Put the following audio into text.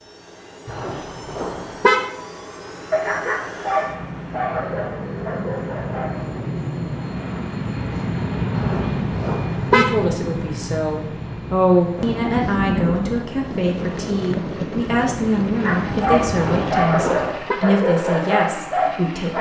Told us it would be so. Oh, Nina and I go into a cafe for tea. We ask the young women if they serve Liptons, and if they say yes, we take